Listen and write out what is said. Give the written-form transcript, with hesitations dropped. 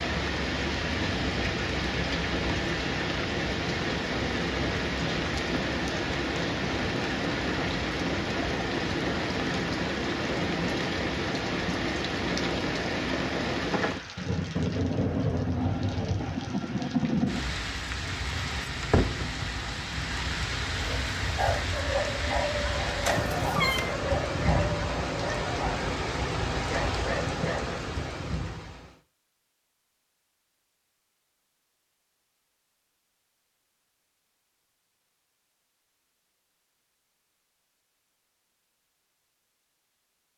(no speech)